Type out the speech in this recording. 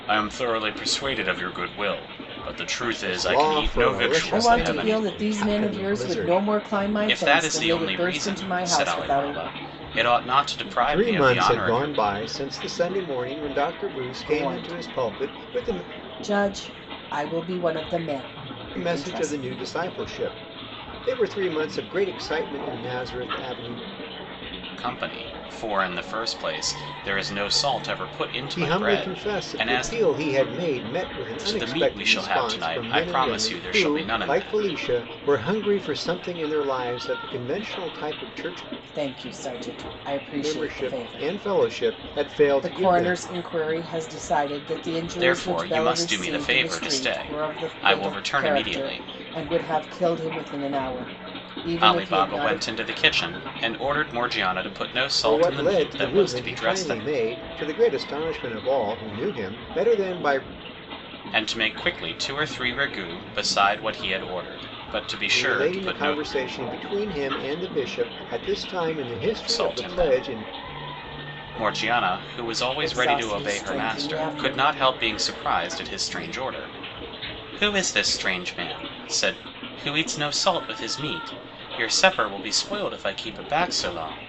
I am thoroughly persuaded of your goodwill, but the truth is I can eat no victuals in heaven. I feel that these men of yours would no more climb my fence. If that is the only reason, said Ali Baba, it ought not to deprive me of the honor. 3 months had gone by since the Sunday morning when Dr. Bruce came into his pulpit with the Judge, I will be one of the men. The message of the new discipleship. They were 3 months of great excitement in Nazareth Avenue company, for in the first place, there is no salt ever put into my bread, confessed that and as the appeal he had made met with an unexpected the meat we shall have tonight, I promise you there shall be none of it. Like Felicia, were hungry for something in their lives that the conventional type of church Thank you, Sergeant. I appreciate membership the favor. And fellowship had failed to give them. The coroner's inquiry has decided that the injuries Therefore, you must do me the favor to stay. I will return immediately. And would have killed him within an hour. Ali Baba went into the kitchen and ordered Morgiana to put no salt in the meat that was to be dressed in. Made, to the great astonishment of all who knew him, better than by and to make quickly 2 or 3 ragout beside what he had ordered, but to be sure to put no conversation between him and the bishop at this time in the history of the pledge in Morgiana, who was always ready to obey her master, could not help being surprised at his strange order. Who is this strange man, said, who eats no salt with his meat? Your supper will be spoiled if I keep it back so long.